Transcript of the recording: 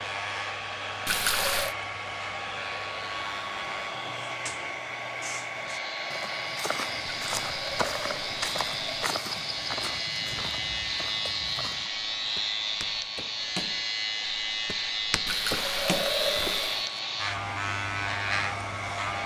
(no speech)